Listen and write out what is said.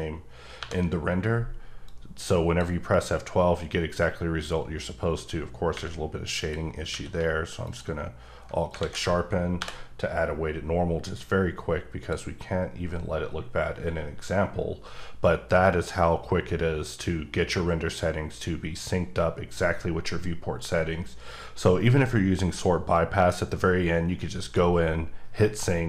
in the render. So whenever you press F12, you get exactly the result you're supposed to. Of course, there's a little bit of shading issue there, so I'm just gonna alt-click sharpen to add a weighted normal just very quick, because we can't even let it look bad in an example. But that is how quick it is to get your render settings to be synced up exactly with your viewport settings. So even if you're using sort bypass at the very end, you could just go in, hit sync,